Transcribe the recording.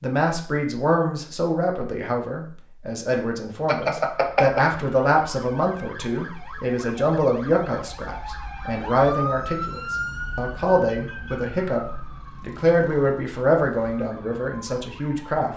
The mass breeds worms so rapidly, however, as Edwards informed us, that after the lapse of a month or two, it is a jumble of yucca scraps and writhing articulates. Alcalde, with a hiccup, declared we would be forever going down the river in such a huge craft.